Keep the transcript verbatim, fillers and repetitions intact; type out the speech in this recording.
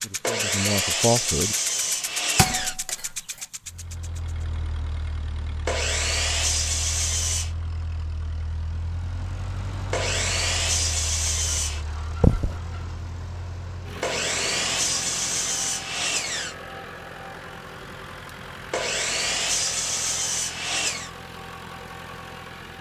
Doesn't like a falsehood.